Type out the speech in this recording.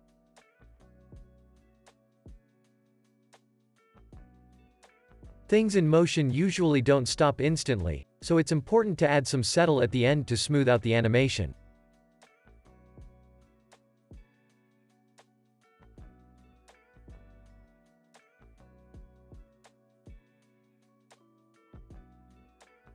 Things in motion usually don't stop instantly, so it's important to add some settle at the end to smooth out the animation.